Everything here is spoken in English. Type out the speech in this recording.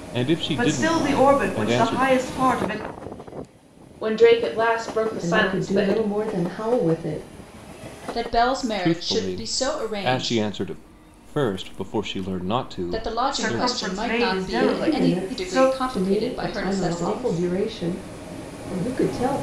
And if she didn't... But still the orbit, which is the highest part of it... When Drake at last broke the silence, they could do little more than howl with it. That Belle's marriage should be so arranged... As she answered it first, before she learned not to... That the logical question might not be in any degree complicated by her necessity. Duration. Well, who could tell?